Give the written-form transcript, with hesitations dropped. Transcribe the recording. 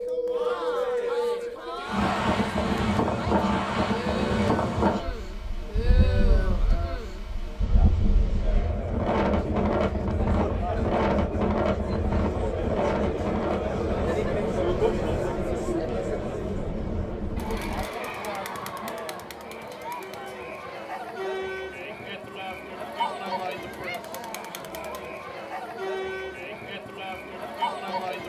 (no speech)